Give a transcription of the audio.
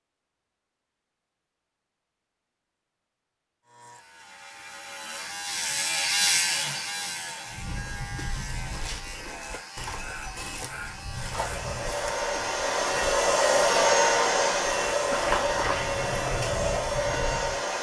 (no speech)